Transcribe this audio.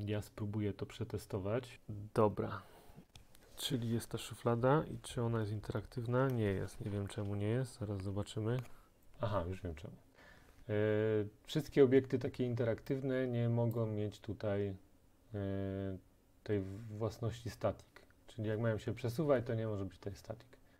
Ja spróbuję to przetestować. Dobra. Czyli jest ta szuflada i czy ona jest interaktywna? Nie jest. Nie wiem czemu nie jest. Zaraz zobaczymy. Aha, już wiem czemu. Wszystkie obiekty takie interaktywne nie mogą mieć tutaj tej własności static. Czyli jak mają się przesuwać, to nie może być tutaj static.